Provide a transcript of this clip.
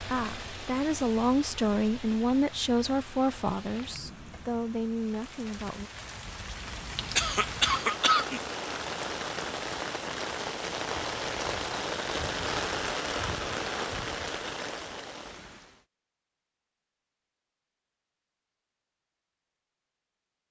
Ah, that is a long story, and one that shows our forefathers, though they knew nothing about...